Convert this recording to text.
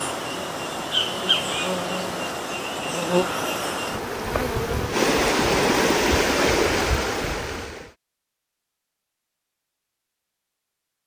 (no speech)